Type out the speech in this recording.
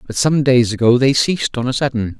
but some days ago they ceased on a sudden.